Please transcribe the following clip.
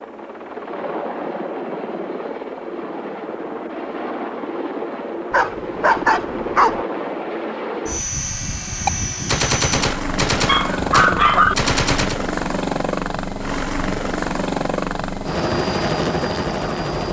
(no speech)